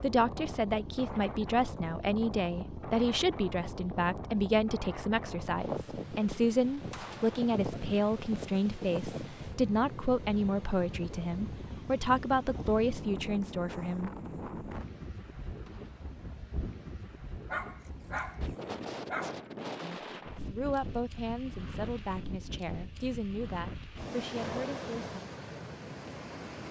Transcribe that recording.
The doctor said that Keith might be dressed now any day, that he should be dressed in fact, and begin to take some exercise. And Susan, looking at his pale, constrained face, did not quote any more poetry to him, or talk about the glorious future in store for him. He threw up both hands and settled back in his chair. Susan knew that, for she had heard his voice.